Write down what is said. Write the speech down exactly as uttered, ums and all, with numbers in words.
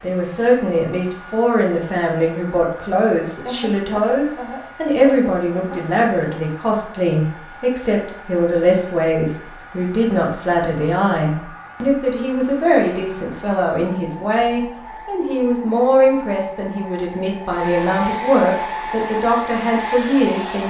There were certainly at least four in the family who bought clothes at Shillitoe's, and everybody looked elaborately costly, except Hilda Lessways, who did not flatter the eye, and that he was a very decent fellow in his way, and he was more impressed than he would admit by the amount of work that the doctor had for years been